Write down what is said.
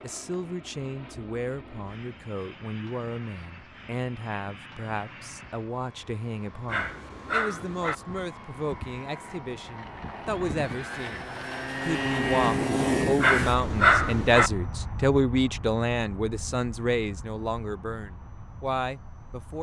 a silver chain to wear upon your coat when you are a man, and have, perhaps, a watch to hang upon it. It was the most mirth-provoking exhibition that was ever seen. Could we walk over mountains and deserts till we reached a land where the sun's rays no longer burn? Why, before